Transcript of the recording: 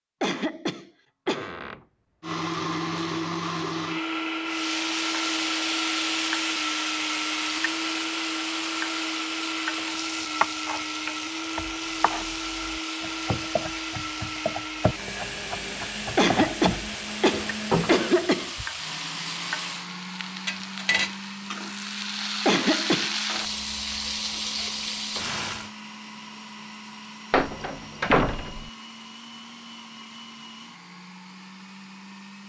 (no speech)